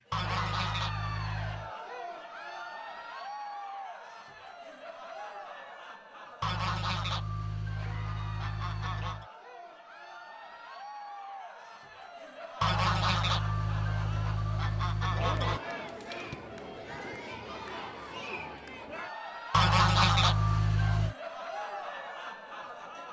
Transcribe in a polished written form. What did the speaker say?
(no speech)